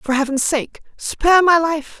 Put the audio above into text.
For heaven's sake, spare my life!